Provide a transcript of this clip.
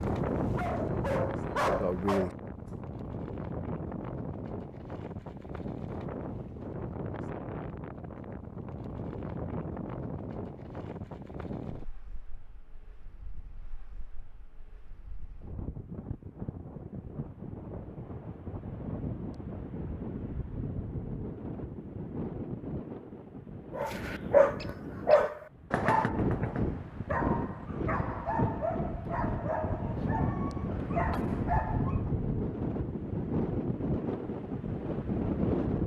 Got really.